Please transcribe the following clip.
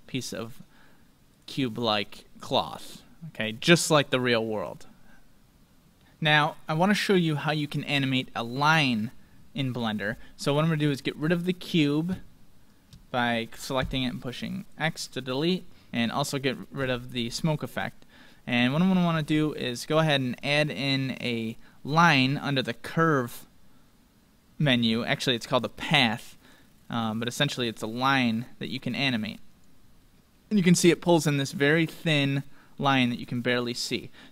piece of cube-like cloth, okay, just like the real world. Now, I want to show you how you can animate a line in Blender. So what I'm going to do is get rid of the cube by selecting it and pushing X to delete, and also get rid of the smoke effect. And what I'm going to want to do is go ahead and add in a line under the curve menu. Actually, it's called a path, but essentially it's a line that you can animate. And you can see it pulls in this very thin line that you can barely see.